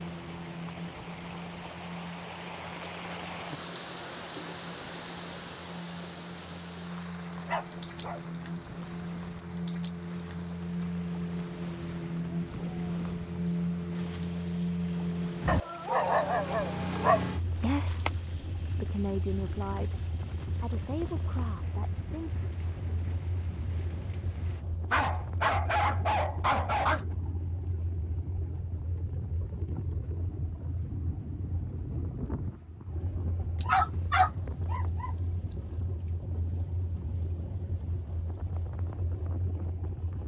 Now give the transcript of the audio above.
Yes, the Canadian replied, at a fabled craft that thinks.